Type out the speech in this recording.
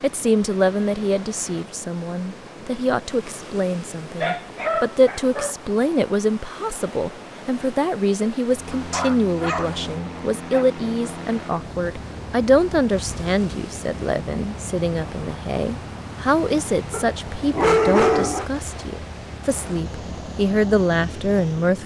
It seemed to Levin that he had deceived someone, that he ought to explain something, but that to explain it was impossible, and for that reason he was continually blushing, was ill at ease and awkward. "I don't understand you," said Levin, sitting up in the hay. "How is it such people don't disgust you?" "Asleep." He heard the laughter and mirth